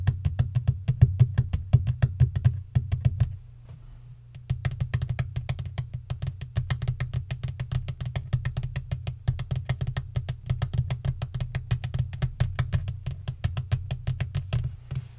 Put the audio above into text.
(no speech)